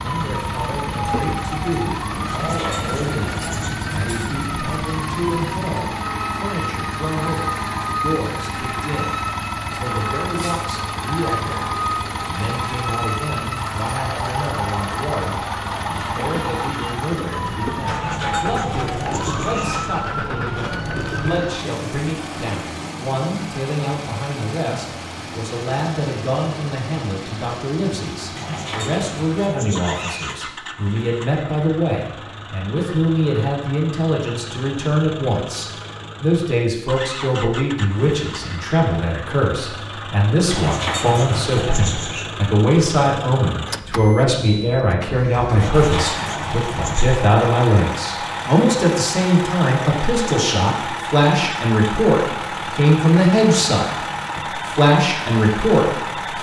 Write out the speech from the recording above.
Doors kicked in. Till the very walks reacted. Men came out again, one after another on board. There the people murdered. Blood stop. Blood shall bring it down. One, tailing out behind the rest, was a lad that had gone from the hamlet to Dr. Livesey's. The rest were revenue officers, whom he had met by the way, and with whom he had had the intelligence to return at once. Those days, folks still believed in witches and trembled at a curse, and this one, fallen so pink, like a wayside omen, to arrest me ere I carried out my purpose, took the fifth out of my legs. Almost at the same time, a pistol shot, flash, and report came from the hedge side. Flash and report